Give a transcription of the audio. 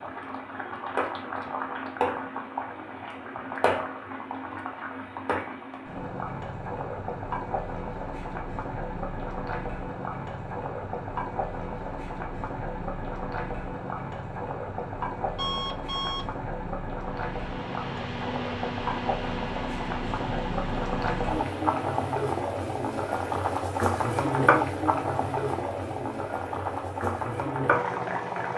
(no speech)